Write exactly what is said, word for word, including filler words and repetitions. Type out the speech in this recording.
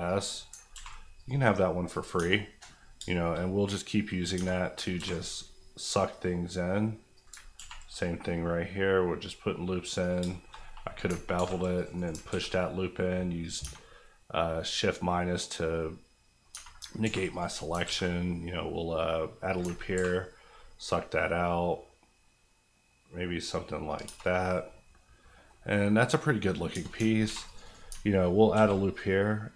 S. You can have that one for free, you know, and we'll just keep using that to just suck things in. Same thing right here. We're just putting loops in. I could have beveled it and then pushed that loop in, used uh, shift minus to negate my selection. You know, we'll uh, add a loop here, suck that out, maybe something like that. And that's a pretty good looking piece. You know, we'll add a loop here